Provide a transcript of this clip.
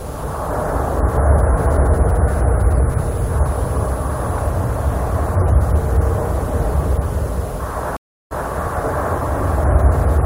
(no speech)